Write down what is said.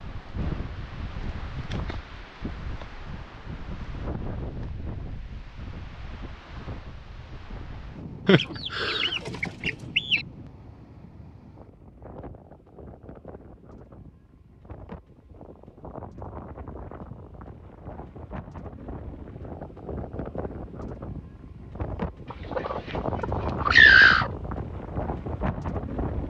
(no speech)